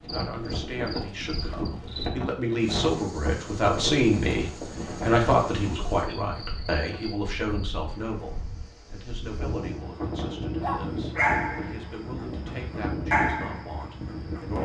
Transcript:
did not understand that he should come. He let me leave Silverbridge without seeing me, and I thought that he was quite right. He will have shown himself noble, and his nobility will have consisted in this. He has been willing to take that which he does not want in order